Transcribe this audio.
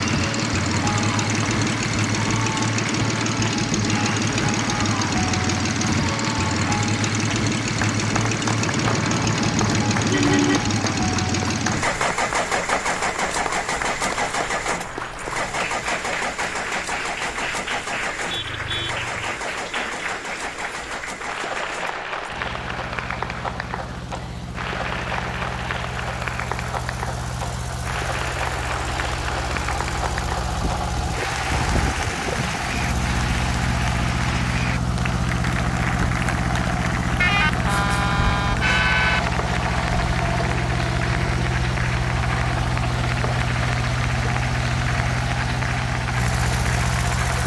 (no speech)